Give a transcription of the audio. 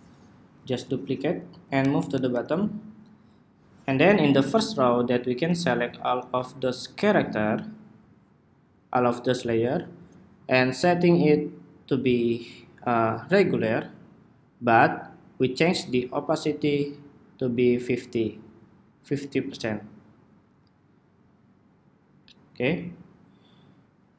Just duplicate and move to the bottom. And then in the first row that we can select all of those character, all of those layer, and setting it to be regular, but we change the opacity to be 50%. Okay.